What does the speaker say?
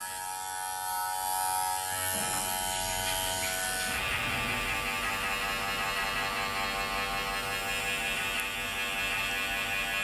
(no speech)